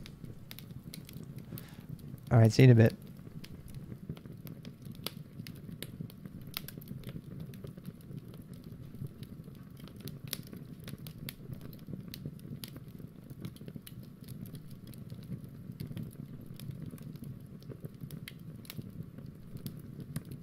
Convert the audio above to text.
Alright, see you in a bit.